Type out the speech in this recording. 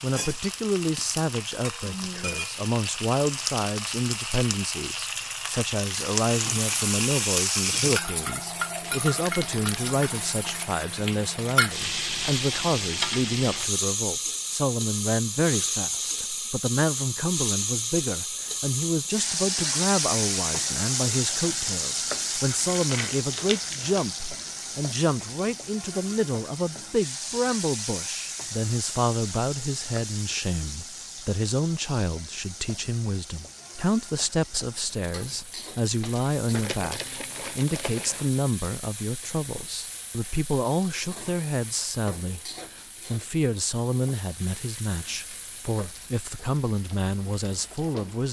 When a particularly savage outbreak occurs amongst wild tribes in the dependencies, such as arising after Manovoys in the Philippines, it is opportune to write of such tribes and their surroundings, and the causes leading up to the revolt. Solomon ran very fast, but the man from Cumberland was bigger, and he was just about to grab our wise man by his coattails, when Solomon gave a great jump, and jumped right into the middle of a big bramble bush. Then his father bowed his head in shame, that his own child should teach him wisdom. Count the steps of stairs as you lie on your back, indicates the number of your troubles. The people all shook their heads sadly, and feared Solomon had met his match, for if the Cumberland man was as full of wisdom